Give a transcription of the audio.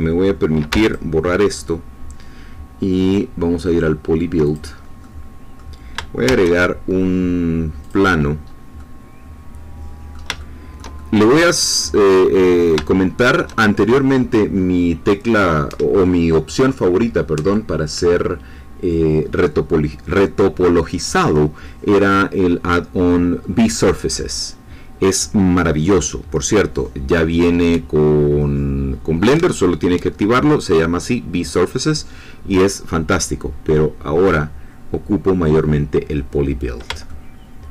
Me voy a permitir borrar esto y vamos a ir al Poly Build. Voy a agregar un plano. Le voy a comentar anteriormente mi tecla o mi opción favorita, perdón, para hacer retopologizado era el add-on B-Surfaces. Es maravilloso, por cierto, ya viene con Blender, solo tiene que activarlo, se llama así B-Surfaces y es fantástico, pero ahora ocupo mayormente el Poly Build.